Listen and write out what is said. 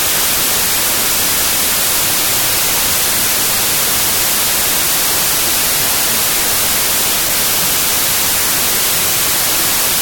(no speech)